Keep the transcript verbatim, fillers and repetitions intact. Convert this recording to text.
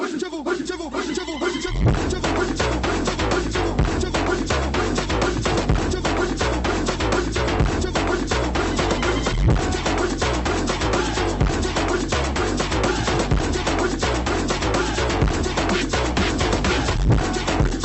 (no speech)